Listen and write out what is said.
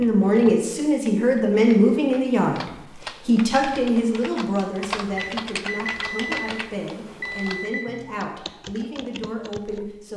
in the morning as soon as he heard the men moving in the yard. He tucked in his little brother so that he could not come out of bed, and then went out, leaving the door open so